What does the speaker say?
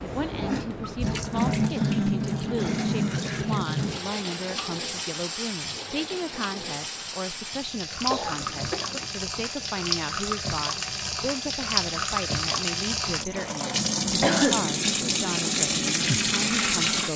At one end he perceived a small kitten painted blue, shaped like a swan, lying under a clump of yellow bloom. Staging a contest, or a succession of small contests, for the sake of finding out who is boss, builds up a habit of fighting that may lead to a bitter end. In this card, this is Donna's reckoning. The time has come to go